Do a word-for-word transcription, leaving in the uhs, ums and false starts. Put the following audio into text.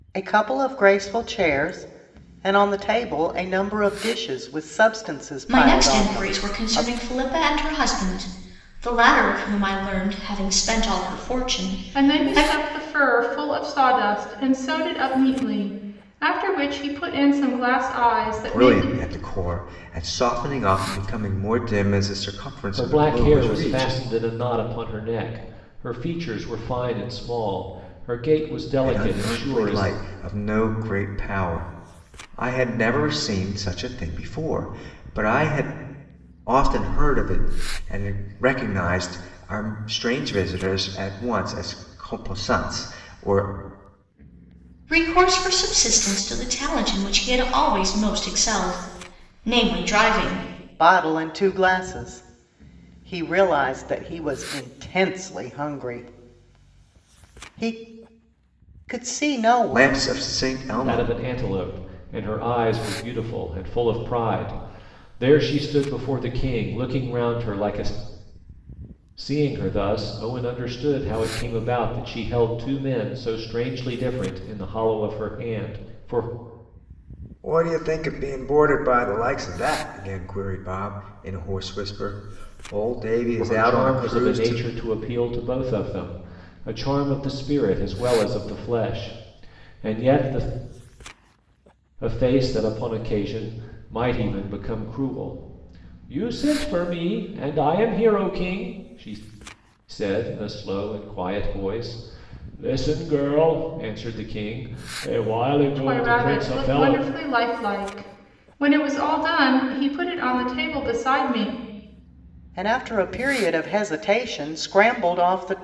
a couple of graceful chairs, and on the table a number of dishes with substances piled on them. My next inquiries were concerning Philippa and her husband, the latter of whom I learned, having spent all her fortune. And then he stuffed the fur full of sawdust and sewed it up neatly, after which he put in some glass eyes that brilliant at the core, and softening up and becoming more dim as the circumference of the black hair was, was fastened in a knot upon her neck. Her features were fine and small. Her gait was delicate and sure as light of no great power. I had never seen such a thing before, but I had often heard of it and recognized our strange visitors at once as composants, or recourse for subsistence to the talent in which he had always most excelled, namely driving. Bottle and two glasses. He realized that he was intensely hungry. He could see no one. Lamps of Saint Elmo. That of an antelope, and her eyes were beautiful and full of pride. There she stood before the king, looking round her like a... Seeing her thus, Owen understood how it came about that she held two men so strangely different in the hollow of her hand, for... What do you think of being boarded by the likes of that? Again queried Bob, in a hoarse whisper. Old Davy is out on a cruise. Her charm was of a nature to appeal to both of them, a charm of the spirit as well as of the flesh, and yet the... a face that upon occasion might even become cruel. You sent for me, and I am here, O king, she said in a slow and quiet voice. Listen, girl, answered the king. A while ago the Prince of Fel... wonderfully lifelike. When it was all done, he put it on the table beside me, and after a period of hesitation, scrambled off the